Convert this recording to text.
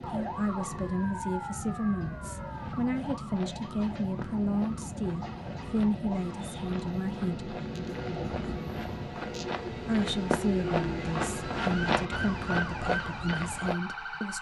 I whispered in his ear for several minutes. When I had finished, he gave me a prolonged stare. Then he laid his hand on my head. "I shall see about this," he muttered, crumpling the paper in his hand.